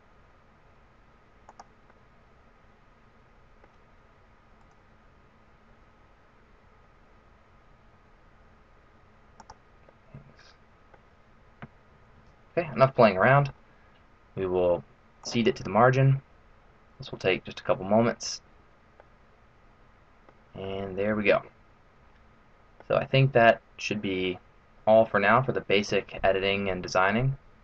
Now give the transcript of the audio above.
Okay, enough playing around. We will seed it to the margin. This will take just a couple moments. And there we go. So I think that should be all for now for the basic editing and designing.